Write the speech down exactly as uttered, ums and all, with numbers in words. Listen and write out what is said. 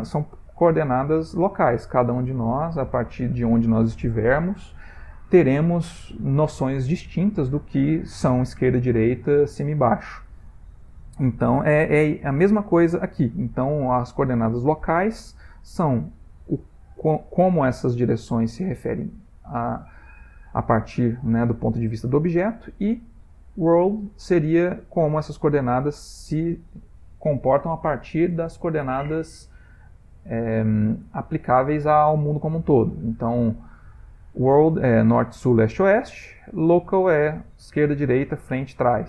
são coordenadas locais. Cada um de nós, a partir de onde nós estivermos, teremos noções distintas do que são esquerda, direita, cima e baixo. Então, é, é a mesma coisa aqui. Então, as coordenadas locais são o, como essas direções se referem a, a partir, né, do ponto de vista do objeto, e world seria como essas coordenadas se comportam a partir das coordenadas é, aplicáveis ao mundo como um todo. Então, world é norte, sul, leste, oeste, local é esquerda, direita, frente, trás.